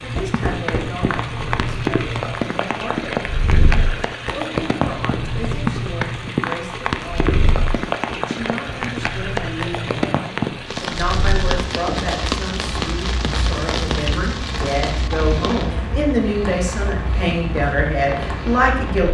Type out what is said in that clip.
In the noonday sun hanging down her head like a guilty